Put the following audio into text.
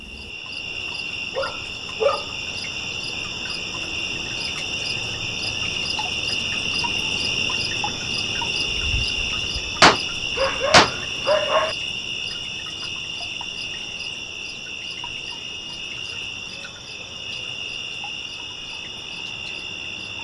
(no speech)